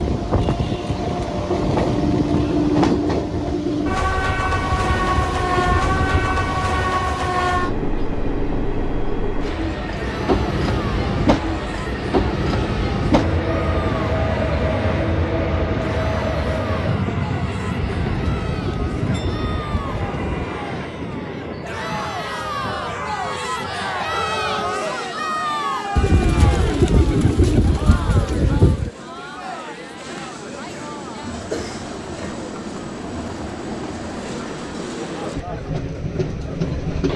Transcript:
(no speech)